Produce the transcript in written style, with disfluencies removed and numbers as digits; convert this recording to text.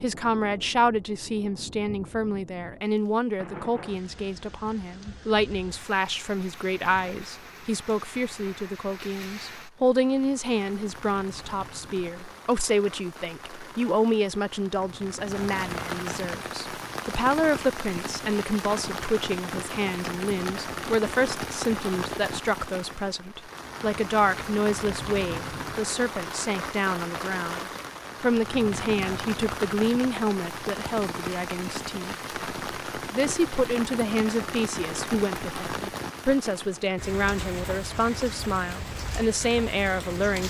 His comrades shouted to see him standing firmly there, and in wonder the Colchians gazed upon him. Lightnings flashed from his great eyes. He spoke fiercely to the Colchians, holding in his hand his bronze-topped spear. "Oh, say what you think. You owe me as much indulgence as a madman deserves." The pallor of the prince and the convulsive twitching of his hands and limbs were the first symptoms that struck those present. Like a dark, noiseless wave, the serpent sank down on the ground. From the king's hand he took the gleaming helmet that held the dragon's teeth. This he put into the hands of Theseus, who went with him. The princess was dancing round him with a responsive smile, and the same air of alluring